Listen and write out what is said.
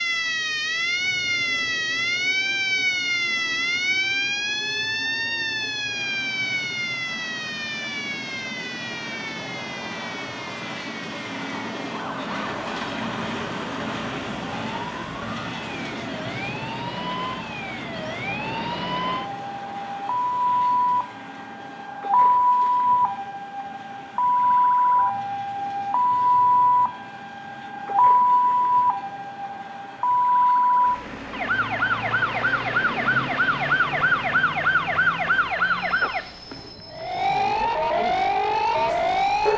(no speech)